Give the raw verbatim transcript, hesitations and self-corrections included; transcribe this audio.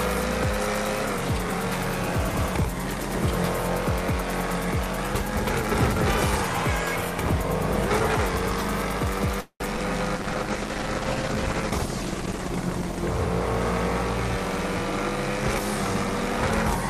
(no speech)